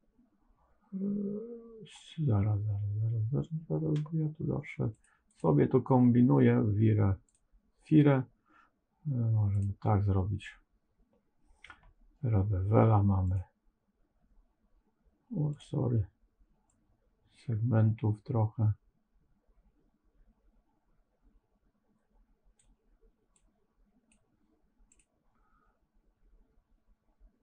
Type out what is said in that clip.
Zaraz, ja tu zawsze sobie to kombinuję, wirę, firę, możemy tak zrobić. Teraz Wewela mamy, segmentów trochę.